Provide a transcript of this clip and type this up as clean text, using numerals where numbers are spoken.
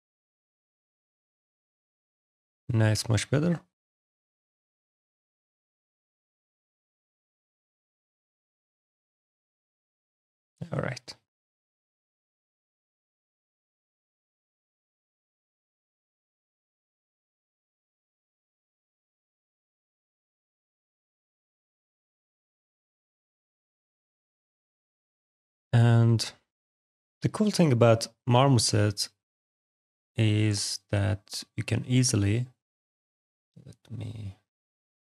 Nice, much better. All right. And the cool thing about Marmoset is that you can easily, let me